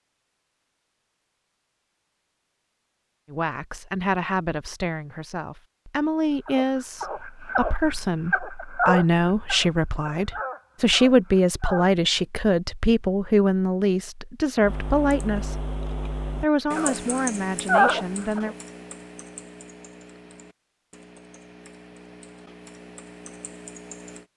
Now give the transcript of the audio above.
wax and had a habit of staring herself. Emily is a person. I know, she replied. So she would be as polite as she could to people who in the least deserved politeness. There was almost more imagination than there...